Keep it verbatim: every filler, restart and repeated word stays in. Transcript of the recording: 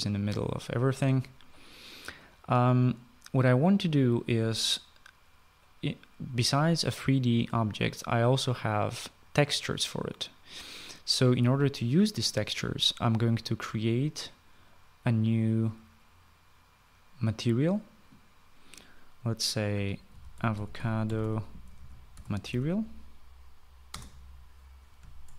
in the middle of everything. Um, what I want to do is, besides a three D object, I also have textures for it. So in order to use these textures, I'm going to create a new material. Let's say avocado material.